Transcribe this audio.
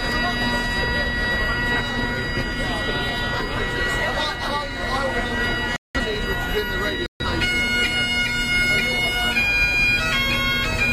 (no speech)